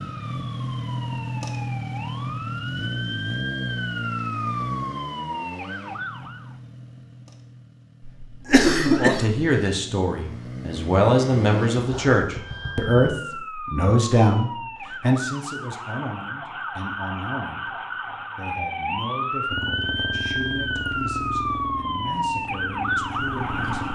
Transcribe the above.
Want to hear this story, as well as the members of the church. The earth, nose down, and since it was unarmed and unarmed, they had no difficulty in shooting it to pieces and massacring its crew.